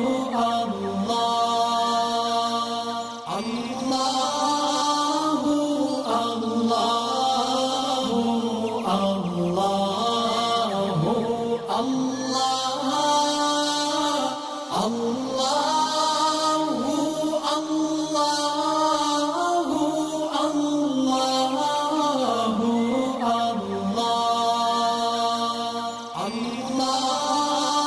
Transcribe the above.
(no speech)